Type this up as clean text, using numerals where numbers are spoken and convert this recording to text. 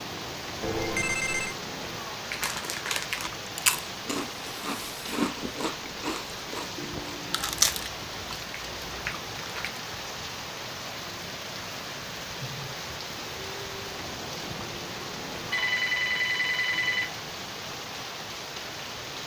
(no speech)